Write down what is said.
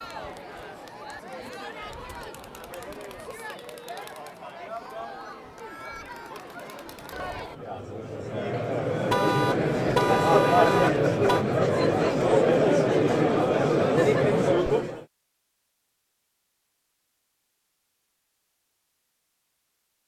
(no speech)